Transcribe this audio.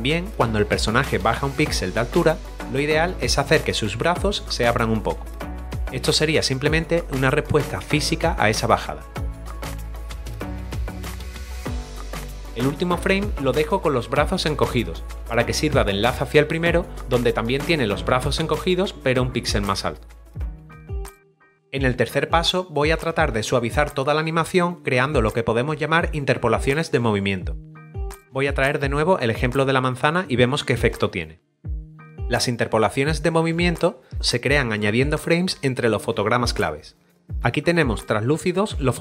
Bien, cuando el personaje baja un píxel de altura, lo ideal es hacer que sus brazos se abran un poco. Esto sería simplemente una respuesta física a esa bajada. El último frame lo dejo con los brazos encogidos, para que sirva de enlace hacia el primero, donde también tiene los brazos encogidos pero un píxel más alto. En el tercer paso voy a tratar de suavizar toda la animación creando lo que podemos llamar interpolaciones de movimiento. Voy a traer de nuevo el ejemplo de la manzana y vemos qué efecto tiene. Las interpolaciones de movimiento se crean añadiendo frames entre los fotogramas claves. Aquí tenemos translúcidos los